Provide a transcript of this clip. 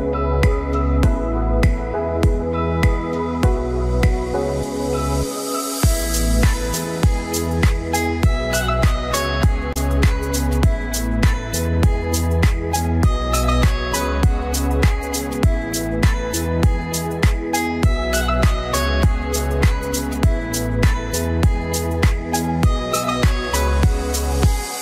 (no speech)